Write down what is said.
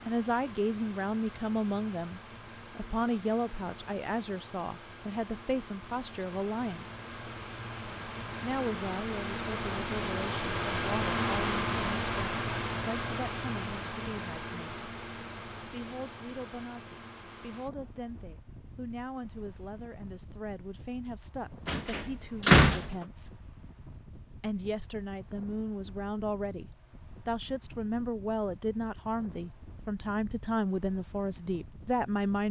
And as I, gazing round me come among them, upon a yellow pouch I azure saw, that had the face and posture of a lion. Now was I, as it heard the reverberation of water falling into the next room, like to that coming which the bee hives make. Behold Guido Bonazzi, behold Asdente, who now unto his leather and his thread would fain have stuck, but he too late repents. And yesternight the moon was round already. Thou shouldst remember well it did not harm thee, from time to time within the forest deep, that my mind